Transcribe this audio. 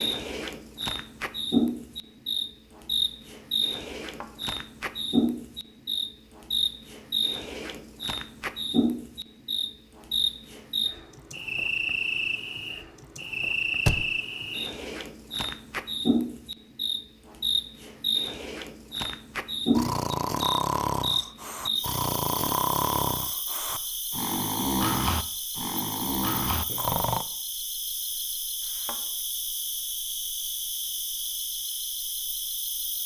(no speech)